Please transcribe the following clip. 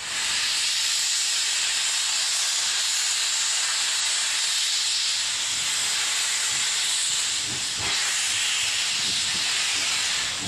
(no speech)